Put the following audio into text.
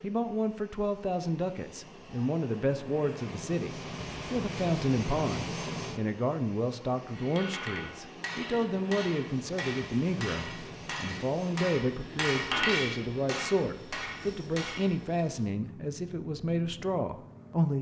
He bought one for 12,000 ducats in one of the best wards of the city, with a fountain and pond, in a garden well stocked with orange trees. He told them what he had concerted with the Negro, and the following day they procured tools of the right sort, fit to break any fastening as if it was made of straw, only